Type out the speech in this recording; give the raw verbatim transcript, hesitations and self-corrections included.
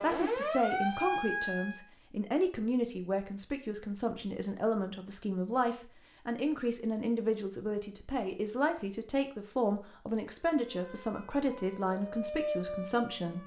That is to say, in concrete terms, in any community where conspicuous consumption is an element of the scheme of life, an increase in an individual's ability to pay is likely to take the form of an expenditure for some accredited line of conspicuous consumption.